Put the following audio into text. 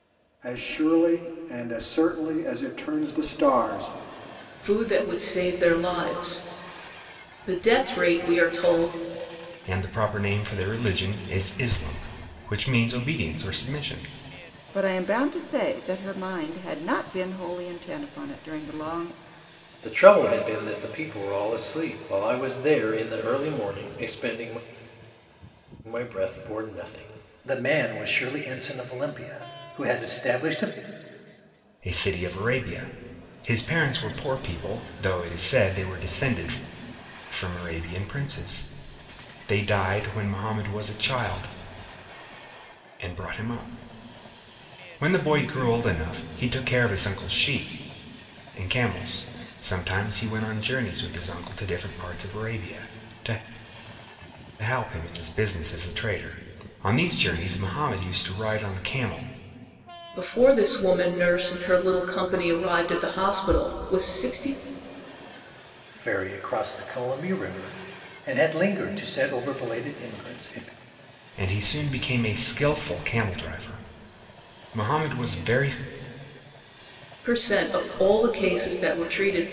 As surely and as certainly as it turns the stars. Food that would save their lives. The death rate, we are told. And the proper name for their religion is Islam, which means obedience or submission. But I am bound to say that her mind had not been wholly intent upon it during the long... The trouble had been that the people were all asleep while I was there in the early morning expending my breath for nothing. The man was surely Ensign of Olympia, who had established a city of Arabia. His parents were poor people, though it is said they were descended from Arabian princes. They died when Muhammad was a child and brought him up. When the boy grew old enough, he took care of his uncle's sheep and camels. Sometimes he went on journeys with his uncle to different parts of Arabia to help him in his business as a trader. On these journeys, Muhammad used to ride on a camel. Before this woman nurse and her little company arrived at the hospital with 60 ferry across the Columbia River and had lingered to set over belated immigrants. And he soon became a skillful camel driver. Muhammad was very % of all the cases that were treated